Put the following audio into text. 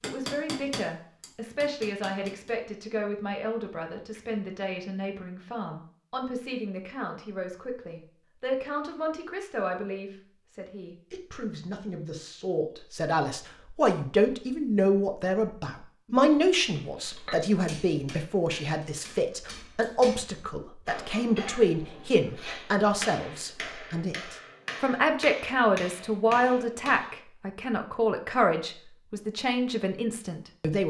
It was very bitter, especially as I had expected to go with my elder brother to spend the day at a neighbouring farm. On perceiving the Count, he rose quickly. "The Count of Monte Cristo, I believe," said he. "It proves nothing of the sort," said Alice. "Why, you don't even know what they're about. My notion was that you had been, before she had this fit, an obstacle that came between him and ourselves and it." From abject cowardice to wild attack, I cannot call it courage, was the change of an instant. They were